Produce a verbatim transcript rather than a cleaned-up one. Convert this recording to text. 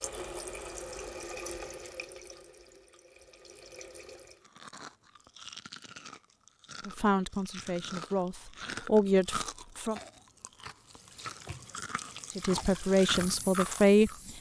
Profound concentration of wrath augured from his preparations for the fray